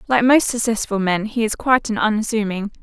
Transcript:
Like most successful men, he is quite an unassuming,